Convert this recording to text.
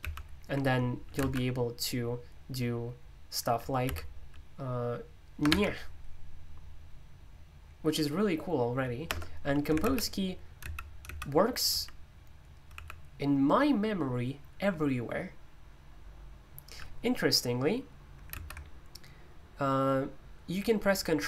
And then you'll be able to do stuff like nie, which is really cool already. And compose key works in my memory everywhere. Interestingly, you can press Ctrl